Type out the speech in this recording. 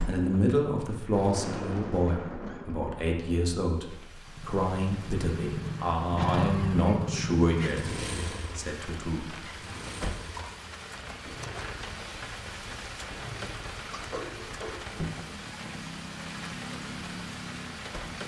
and in the middle of the floor sat a little boy, about 8 years old, crying bitterly. "I'm not sure yet," said Tutu.